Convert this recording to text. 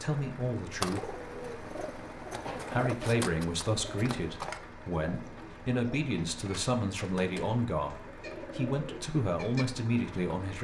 Tell me all the truth. Harry Clavering was thus greeted when, in obedience to the summons from Lady Ongar, he went to her almost immediately on his